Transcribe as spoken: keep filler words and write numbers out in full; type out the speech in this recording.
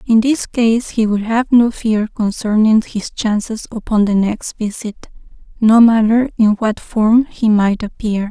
In this case, he would have no fear concerning his chances upon the next visit, no matter in what form he might appear.